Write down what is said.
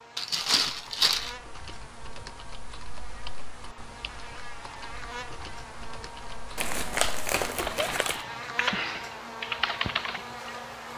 (no speech)